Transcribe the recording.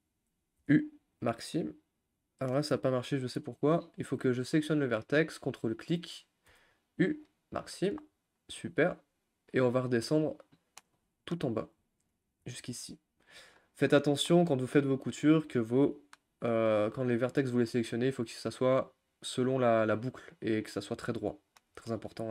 Mark Sim. Alors là, ça n'a pas marché, je sais pourquoi. Il faut que je sélectionne le vertex, CTRL-clic, Mark Sim. Super. Et on va redescendre tout en bas, jusqu'ici. Faites attention quand vous faites vos coutures que quand les vertex vous les sélectionnez, il faut que ça soit selon la boucle et que ça soit très droit. Très important.